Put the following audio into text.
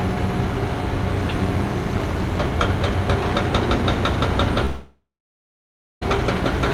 (no speech)